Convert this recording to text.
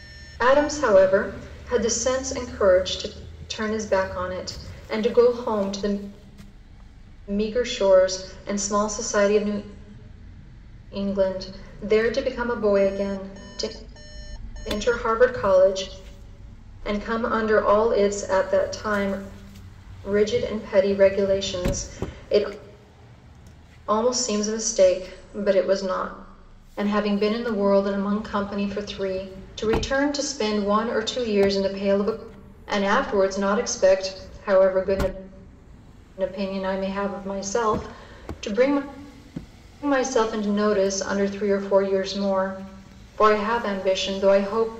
Adams, however, had the sense and courage to turn his back on it, and to go home to the meager shores and small society of New England, there to become a boy again, to enter Harvard College, and come under all its, at that time, rigid and petty regulations. It almost seems a mistake, but it was not. And having been in the world and among company for 3, to return to spend 1 or 2 years in the pale of a, and afterwards not expect, however good an opinion I may have of myself, to bring myself into notice under 3 or 4 years more. For I have ambition, though I hope